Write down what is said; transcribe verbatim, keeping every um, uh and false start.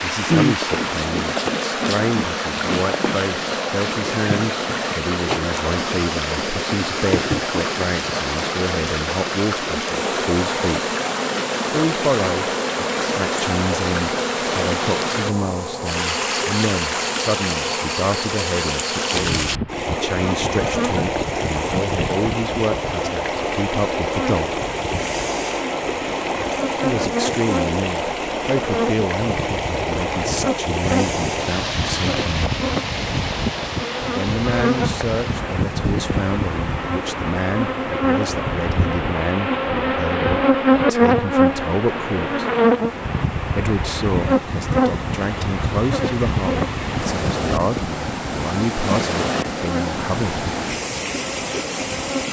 This is how he shook hands. Strange was his white face, felt his hand, but he was in a high fever, and put him to bed with wet rags on his forehead and hot water bottles to his feet. We followed, with the slack chains in, till they got to the milestone, and then, suddenly, he darted ahead and took the lead. The chains stretched taut, and the boy had all his work cut out to keep up with the dog. He was extremely annoyed. Both with Bill and Poppy for making such an arrangement without consulting him. When the man was searched, a letter was found on which the man, it was that red-headed man you heard of, had taken from Talbot Court. Edred saw, as the dog dragged him close to the hole, that it was large enough for only part of it to have been uncovered.